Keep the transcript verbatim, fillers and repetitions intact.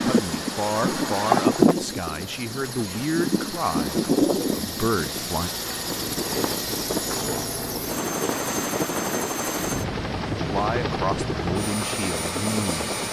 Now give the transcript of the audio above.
Suddenly, far, far up in the sky, she heard the weird cry of a bird flying. Fly across the golden shield of the moon.